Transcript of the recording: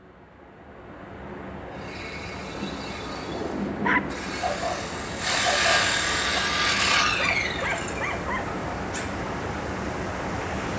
(no speech)